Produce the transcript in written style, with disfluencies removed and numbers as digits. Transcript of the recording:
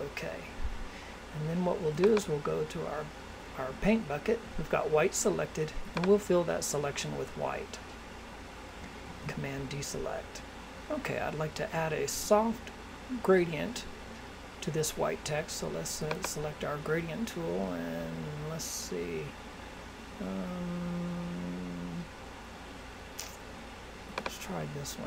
OK. And then what we'll do is we'll go to our paint bucket. We've got white selected, and we'll fill that selection with white. Command deselect. OK, I'd like to add a soft gradient to this white text, so let's select our gradient tool, and let's see. Let's try this one.